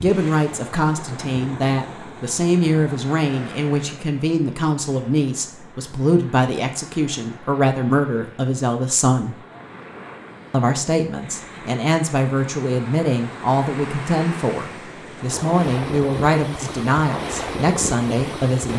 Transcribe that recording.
Gibbon writes of Constantine that the same year of his reign in which he convened the Council of Nice was polluted by the execution, or rather murder, of his eldest son. Of our statements, and ends by virtually admitting all that we contend for. This morning we will write of his denials, next Sunday of his